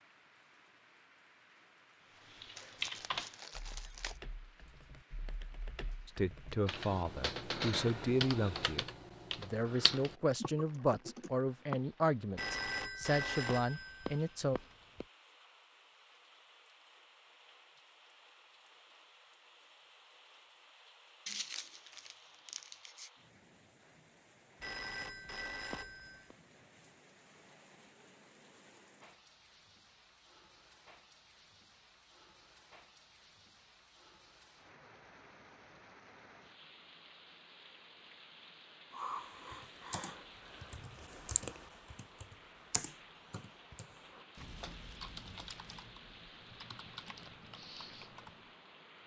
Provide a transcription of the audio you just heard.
To a Father who so dearly loved you. There is no question of but or of any argument, said Chauvelin in a tone